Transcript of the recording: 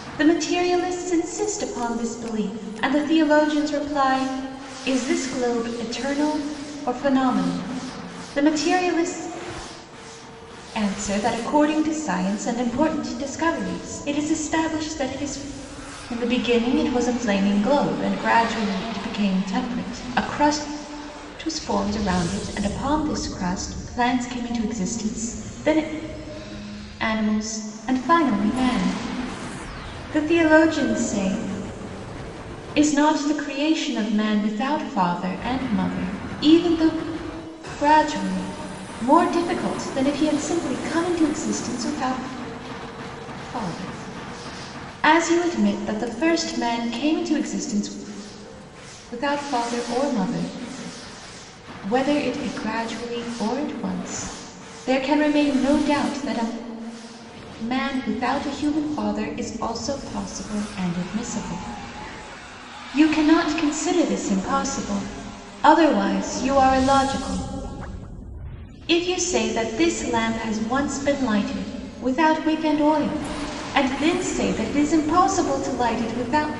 The materialists insist upon this belief, and the theologians reply, is this globe eternal or phenomenal? The materialists answer that according to science and important discoveries, it is established that it is in the beginning it was a flaming globe, and gradually it became temperate. A crust was formed around it, and upon this crust plants came into existence, then animals, and finally man. The theologians say, is not the creation of man without father and mother, even though gradually, more difficult than if he had simply come into existence without father? As you admit that the first man came into existence without father or mother, whether it be gradually or at once, there can remain no doubt that a man without a human father is also possible and admissible. You cannot consider this impossible, otherwise you are illogical. If you say that this lamp has once been lighted without wick and oil, and then say that it is impossible to light it without